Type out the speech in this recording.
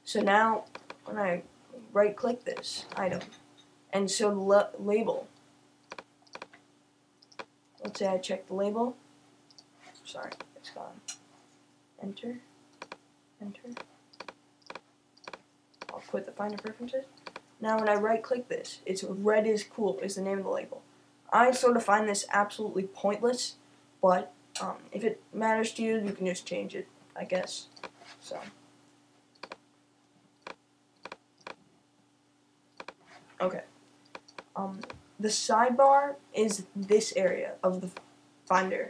So now when I right click this item and show the label, let's say I check the label, sorry, it's gone, enter, I'll quit the Finder Preferences. Now when I right click this, it's red is cool is the name of the label. I sort of find this absolutely pointless, but if it matters to you, you can just change it, I guess. So okay. The sidebar is this area of the Finder